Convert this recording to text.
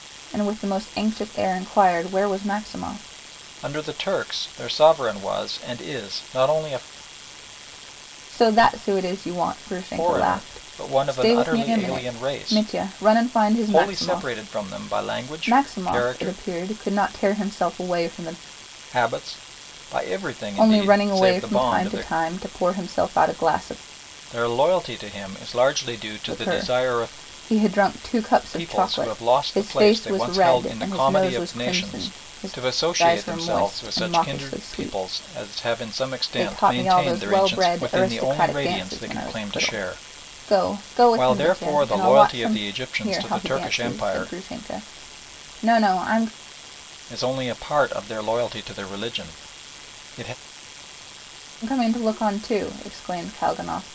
and with the most anxious air inquired where was Maximoff. Under the Turks. Their sovereign was, and is, not only a... So that's who it is you want, Grushenka laughed. But one of an utterly alien race. Mitya, run and find his Maximoff. Wholly separated from them by language, Maximoff, character, it appeared, could not tear himself away from the habits, by everything indeed, only running away from time to time to pour himself out a glass of... Their loyalty to him is largely due to the desire of... He had drunk 2 cups of chocolate. Who have lost the place they once held in the comedy of nations, to associate themselves with such kindred peoples as have in some extent maintained their ancients within the only radiance they could claim to share. Go with while therefore the loyalty of the Egyptians to the Turkish Empire is only a part of their loyalty to their religion. I'm coming to look on too, exclaimed Kalganov.